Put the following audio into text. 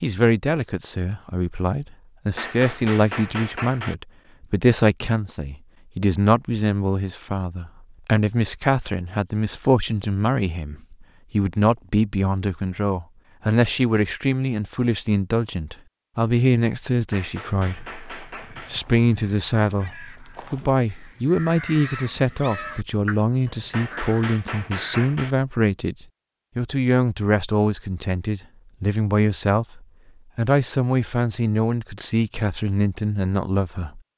"He's very delicate, sir," I replied, "and scarcely likely to reach manhood. But this I can say, he does not resemble his father. And if Miss Catherine had the misfortune to marry him, he would not be beyond her control, unless she were extremely and foolishly indulgent." "I'll be here next Thursday," she cried, springing to the saddle. "Goodbye. You were mighty eager to set off, but your longing to see poor Linton has soon evaporated. You're too young to rest always contented, living by yourself, and I some way fancy no one could see Catherine Linton and not love her.